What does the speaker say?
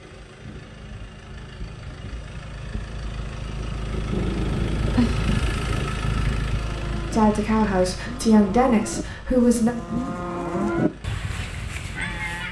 At the cowhouse to young Dennis, who was